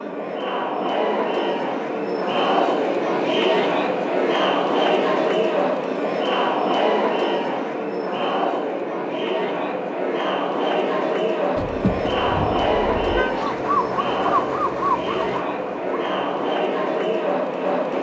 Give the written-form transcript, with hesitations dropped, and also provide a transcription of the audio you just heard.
(no speech)